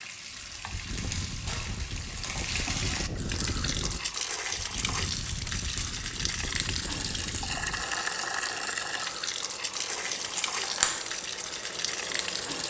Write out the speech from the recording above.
(no speech)